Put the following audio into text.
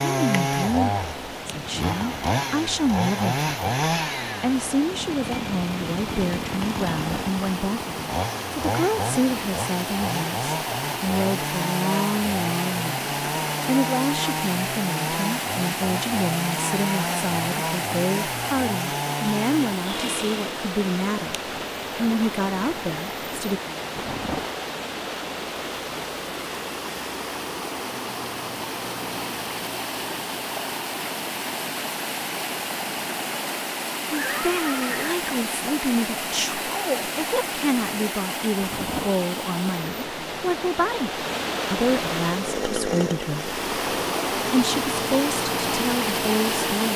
said she. "I shall never." And as soon as she was at home, the white bear turned round and went back. So the girl seated herself on the horse and rode for a long way. And at last she came to the mountain, and an aged woman was sitting outside with a big party. The man went out to see what could be the matter, and when he got out there, stood a very likely sleeping with a troll. If it cannot be bought either for gold or money, what will buy it? Mother at last persuaded her, and she was forced to tell the whole story.